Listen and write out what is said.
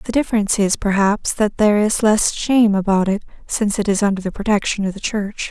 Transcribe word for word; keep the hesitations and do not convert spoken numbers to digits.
The difference is, perhaps, that there is less shame about it, since it is under the protection of the Church.